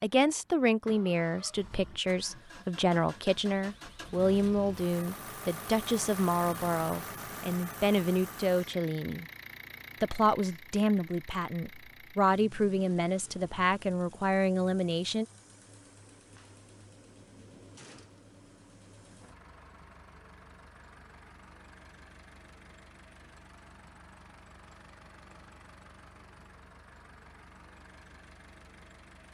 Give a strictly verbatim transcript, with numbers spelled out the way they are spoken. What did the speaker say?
Against the wrinkly mirror stood pictures of General Kitchener, William Muldoon, the Duchess of Marlborough, and Benvenuto Cellini. The plot was damnably patent, Roddy proving a menace to the pack and requiring elimination.